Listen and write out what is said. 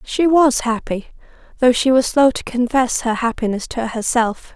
She was happy, though she was slow to confess her happiness to herself.